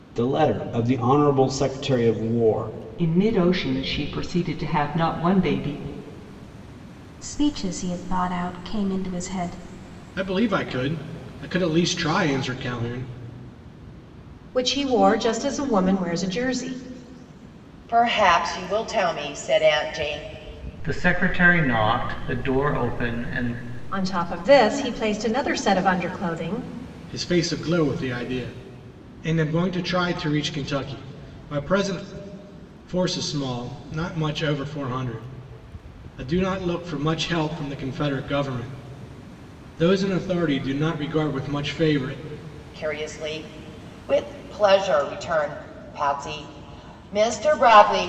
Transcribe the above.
The letter of the Honorable Secretary of War. In mid-ocean, she proceeded to have not one baby. Speeches he had thought out came into his head. I believe I could. I could at least try, answered Calhoun. Which he wore just as a woman wears a jersey. Perhaps you will tell me, said Aunt Jane. The secretary knocked, the door opened, and... On top of this, he placed another set of underclothing. His face aglow with the idea. And I'm going to try to reach Kentucky. My present force is small, not much over 400. I do not look for much help from the Confederate government. Those in authority do not regard with much favor. Curiously, with pleasure, returned Patsy. Mr. Bradley